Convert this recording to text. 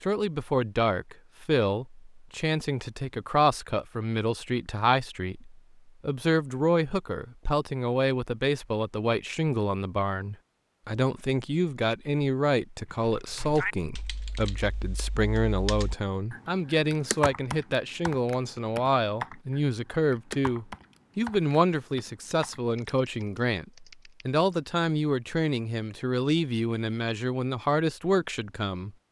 Shortly before dark, Phil, chancing to take a crosscut from Middle Street to High Street, observed Roy Hooker pelting away with a baseball at the white shingle on the barn. "I don't think you've got any right to call it sulking," objected Springer in a low tone. "I'm getting so I can hit that shingle once in a while, and use a curve too. You've been wonderfully successful in coaching Grant, and all the time you were training him to relieve you in a measure when the hardest work should come.